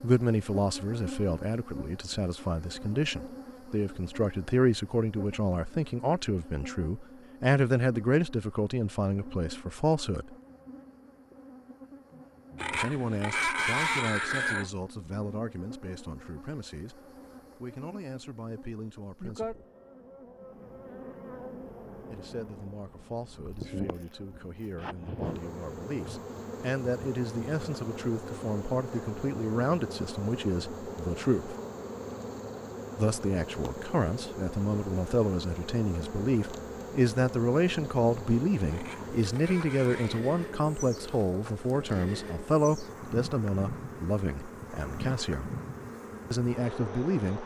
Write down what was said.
A good many philosophers have failed adequately to satisfy this condition. They have constructed theories according to which all our thinking ought to have been true, and have then had the greatest difficulty in finding a place for falsehood. If anyone asks, why should I accept the results of valid arguments based on true premises, we can only answer by appealing to our principle. It is said that the mark of falsehood is failure to cohere in the body of our beliefs, and that it is the essence of a truth to form part of the completely rounded system which is the truth. Thus the actual occurrence, at the moment when Othello is entertaining his belief, is that the relation called believing is knitting together into one complex whole the four terms Othello, Desdemona, loving, and Cassio. As in the act of believing,